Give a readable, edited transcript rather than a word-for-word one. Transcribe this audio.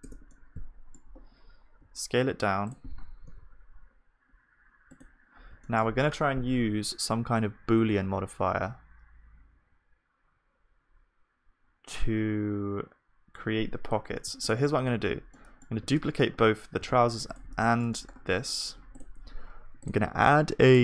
Scale it down. Now we're going to try and use some kind of Boolean modifier to create the pockets. So here's what I'm going to do. I'm going to duplicate both the trousers and this. I'm going to add a